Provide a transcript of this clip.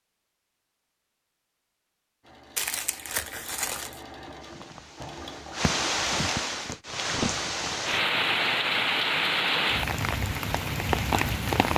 (no speech)